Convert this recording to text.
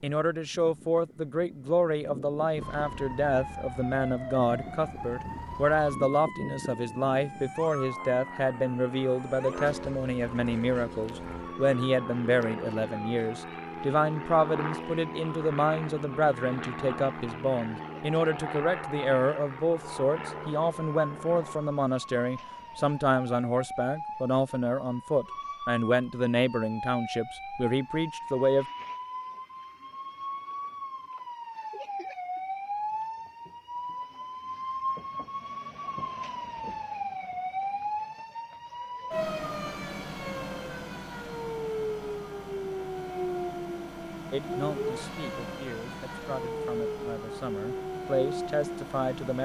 in order to show forth the great glory of the life after death of the man of God, Cuthbert, whereas the loftiness of his life before his death had been revealed by the testimony of many miracles, when he had been buried 11 years. Divine Providence put it into the minds of the brethren to take up his bones. In order to correct the error of both sorts, he often went forth from the monastery, sometimes on horseback, but oftener on foot, and went to the neighboring townships, where he preached the way of not to speak of years that sprouted from it by the summer. Place testified to the